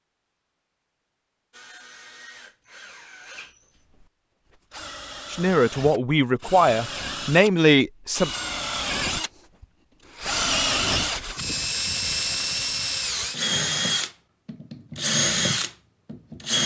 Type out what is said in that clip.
nearer to what we require, namely some...